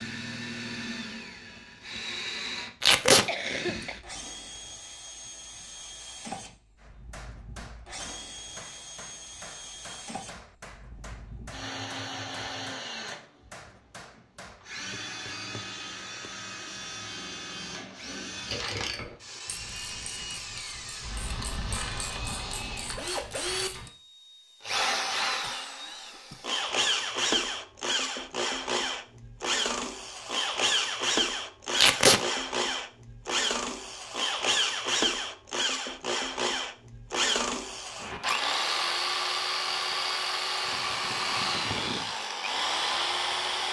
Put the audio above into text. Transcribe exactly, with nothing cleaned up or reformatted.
(no speech)